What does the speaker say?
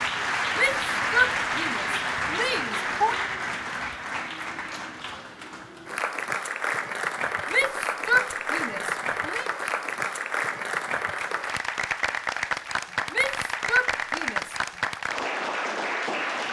(no speech)